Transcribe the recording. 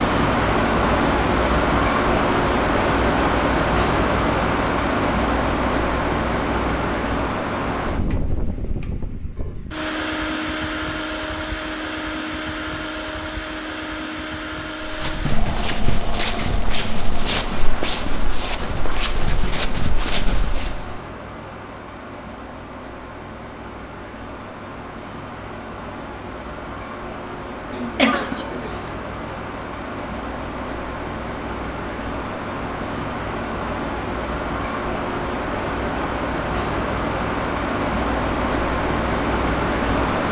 (no speech)